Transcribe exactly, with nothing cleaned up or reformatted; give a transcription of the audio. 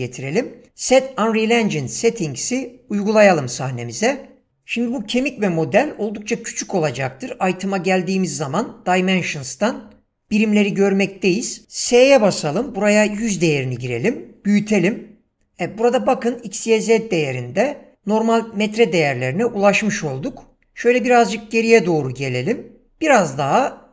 getirelim. Set Unreal Engine Settings'i uygulayalım sahnemize. Şimdi bu kemik ve model oldukça küçük olacaktır. Item'a geldiğimiz zaman Dimensions'tan birimleri görmekteyiz. S'ye basalım. Buraya yüz değerini girelim. Büyütelim. Evet, burada bakın X Y Z değerinde normal metre değerlerine ulaşmış olduk. Şöyle birazcık geriye doğru gelelim. Biraz daha